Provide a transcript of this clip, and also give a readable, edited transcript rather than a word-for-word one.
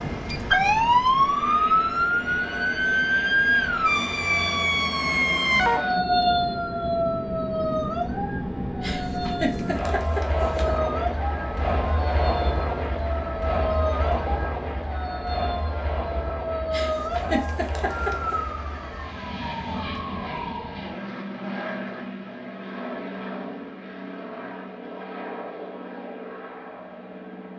(no speech)